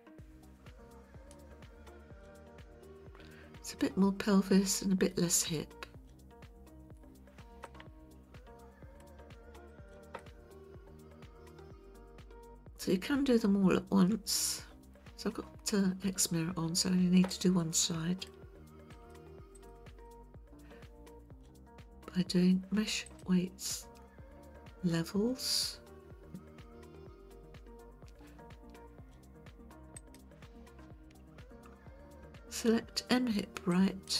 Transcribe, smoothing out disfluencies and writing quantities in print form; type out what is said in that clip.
It's a bit more pelvis and a bit less hip. So you can do them all at once. So I've got X mirror on, so I only need to do one side by doing mesh weights levels. Select M hip right,